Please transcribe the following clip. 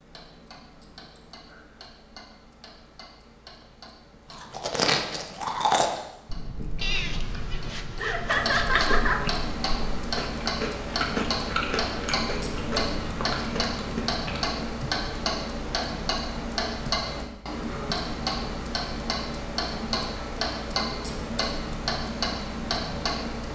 (no speech)